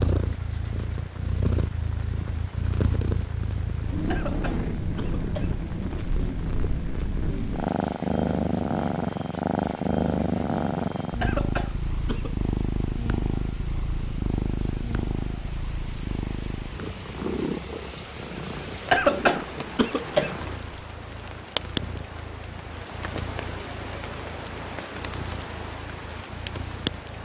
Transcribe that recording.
(no speech)